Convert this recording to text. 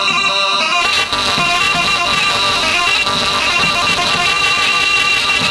(no speech)